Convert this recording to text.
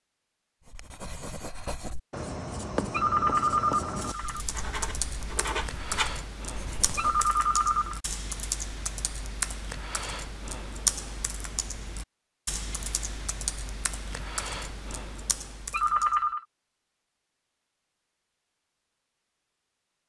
(no speech)